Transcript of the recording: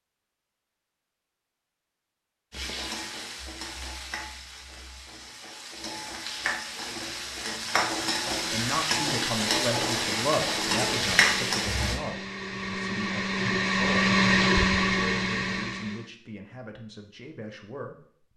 And not see it coming directly to blood. That was not typical at all. The city of King Saul, the region which the inhabitants of Jabesh were,